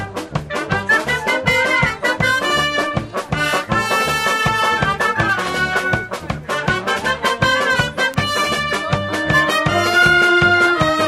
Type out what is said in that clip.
(no speech)